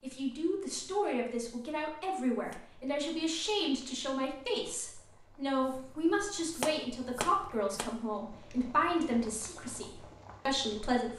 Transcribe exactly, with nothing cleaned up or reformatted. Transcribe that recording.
If you do, the story of this will get out everywhere, and I shall be ashamed to show my face. No, we must just wait until the Kopp girls come home and bind them to secrecy. Especially pleasant